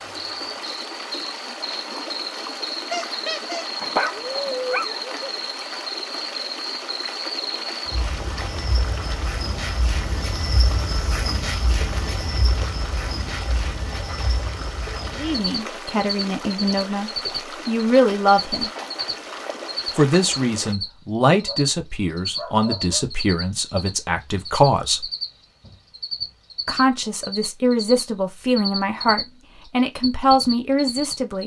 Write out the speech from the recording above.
Believe me, Katerina Ivanovna, you really love him. For this reason, light disappears on the disappearance of its active cause. Conscious of this irresistible feeling in my heart, and it compels me irresistibly